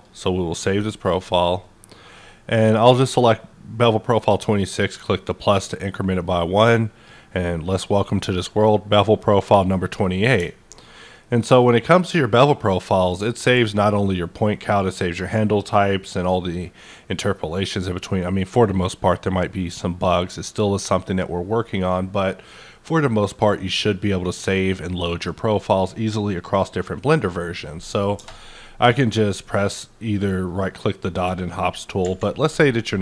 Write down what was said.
So we will save this profile, and I'll just select bevel profile 26, click the plus to increment it by 1, and let's welcome to this world bevel profile number 28. And so when it comes to your bevel profiles, it saves not only your point count, it saves your handle types and all the interpolations in between. I mean, for the most part, there might be some bugs. It still is something that we're working on, but for the most part, you should be able to save and load your profiles easily across different Blender versions. So I can just press either right click the dot and hops tool, but let's say that you're